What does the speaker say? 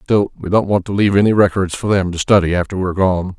Still, we don't want to leave any records for them to study after we're gone.